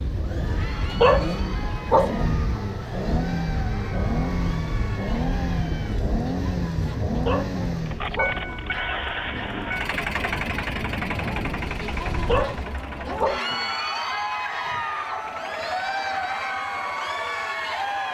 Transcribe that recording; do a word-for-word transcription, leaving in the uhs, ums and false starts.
(no speech)